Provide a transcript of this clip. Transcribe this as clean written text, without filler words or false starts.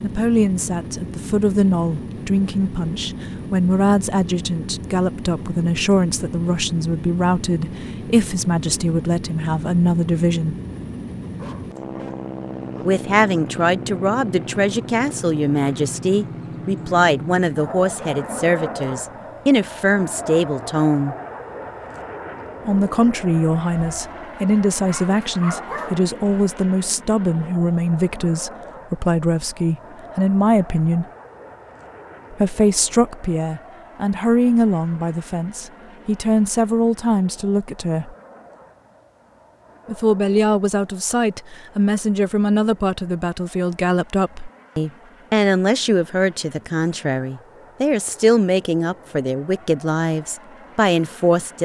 Napoleon sat at the foot of the knoll, drinking punch, when Murad's adjutant galloped up with an assurance that the Russians would be routed if His Majesty would let him have another division. "With having tried to rob the treasure castle, Your Majesty," replied one of the horse-headed servitors, in a firm, stable tone. "On the contrary, Your Highness, in indecisive actions, it is always the most stubborn who remain victors," replied Raevski, "and in my opinion..." Her face struck Pierre, and hurrying along by the fence, he turned several times to look at her. Before Belliard was out of sight, a messenger from another part of the battlefield galloped up. "And unless you have heard to the contrary, they are still making up for their wicked lives by enforced